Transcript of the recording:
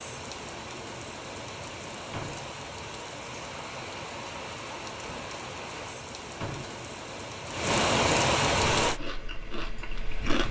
(no speech)